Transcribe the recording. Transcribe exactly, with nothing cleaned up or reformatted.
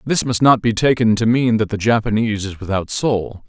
This must not be taken to mean that the Japanese is without soul.